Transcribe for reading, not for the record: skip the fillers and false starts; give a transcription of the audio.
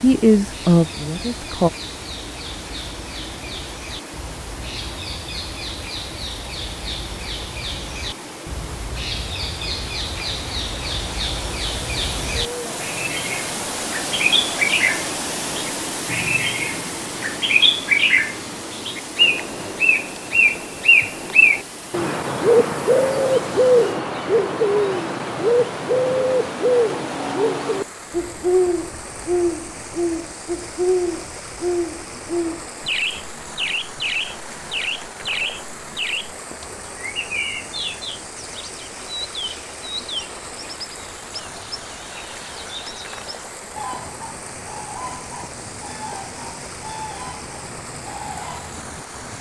He is of what is called